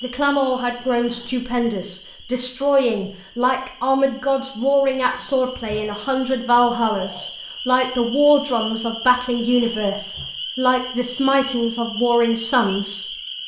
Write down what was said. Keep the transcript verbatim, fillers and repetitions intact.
The clamour had grown stupendous, destroying, like armoured gods roaring at swordplay in a hundred Valhallas, like the war drums of battling universe, like the smitings of warring suns.